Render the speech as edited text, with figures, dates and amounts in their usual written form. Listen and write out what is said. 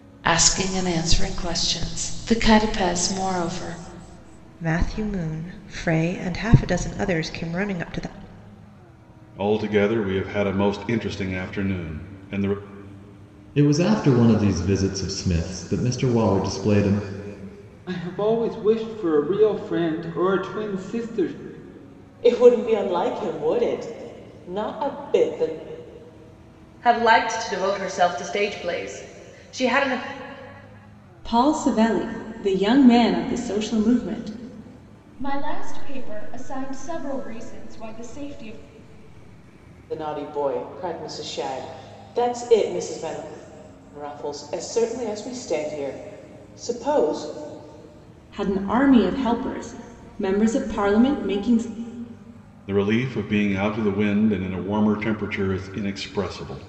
asking and answering questions. The CATAPEZ, moreover. Matthew Moon, Frey, and half a dozen others came running up to them. Altogether, we have had a most interesting afternoon, and It was after one of these visits of Smith's that Mr. Waller displayed I have always wished for a real friend or a twin sister. It wouldn't be unlike him, would it? Not a bit. Have liked to devote herself to stage plays. She had an... Paul Savelli, the young man of the social movement. My last paper assigned several reasons why the safety of... The naughty boy, cried Mrs. Shagg. That's it, Mrs. Van Raffles, as certainly as we stand here. Suppose... Had an army of helpers, members of Parliament making... The relief of being out of the wind and in a warmer temperature is inexpressible.